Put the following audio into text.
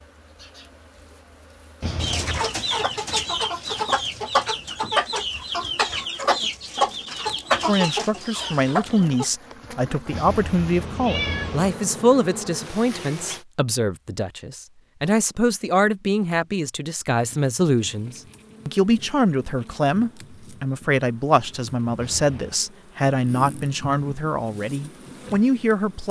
For instructors for my little niece, I took the opportunity of calling. Life is full of its disappointments, observed the Duchess, and I suppose the art of being happy is to disguise them as illusions. You'll be charmed with her, Clem. I'm afraid I blushed as my mother said this. Had I not been charmed with her already? When you hear her play